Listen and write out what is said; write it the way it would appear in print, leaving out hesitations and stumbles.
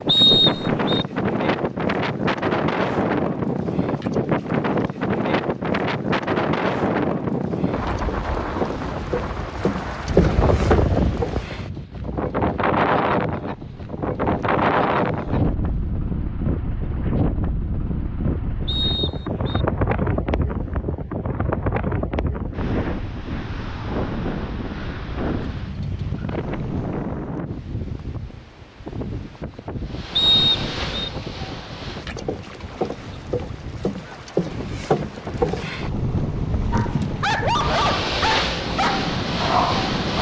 (no speech)